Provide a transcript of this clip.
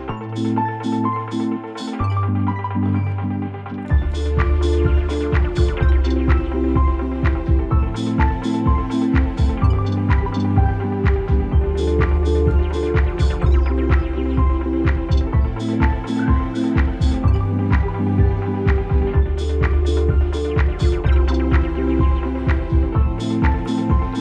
(no speech)